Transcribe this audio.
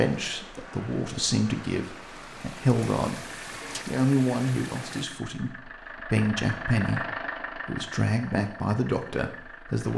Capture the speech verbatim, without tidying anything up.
bench that the water seemed to give, and held on, the only one who lost his footing being Jack Penny, who was dragged back by the doctor as the